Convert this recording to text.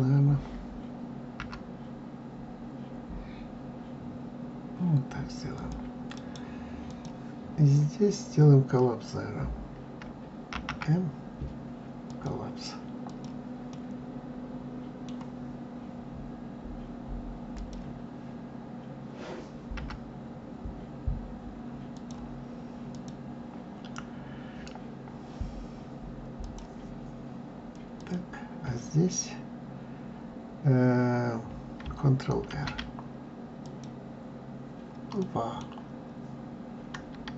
هنا вот так сделаем. И здесь сделаем коллапс, наверное. М, коллапс. Так, а здесь Ctrl-R. Опа.